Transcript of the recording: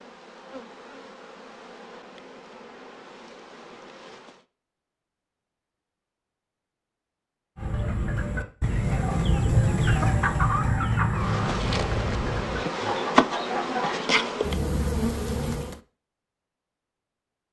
(no speech)